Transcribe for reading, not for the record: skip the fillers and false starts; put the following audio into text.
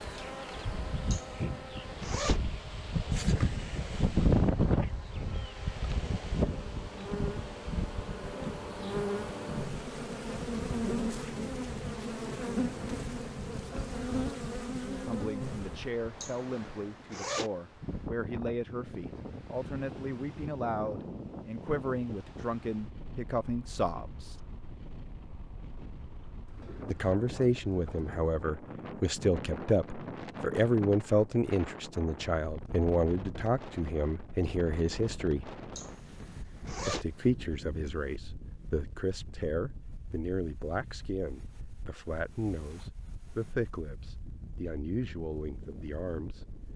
Tumbling from the chair, fell limply to the floor, where he lay at her feet, alternately weeping aloud and quivering with drunken, hiccoughing sobs. The conversation with him, however, was still kept up, for everyone felt an interest in the child and wanted to talk to him and hear his history. As to features of his race, the crisped hair, the nearly black skin, the flattened nose, the thick lips, the unusual length of the arms,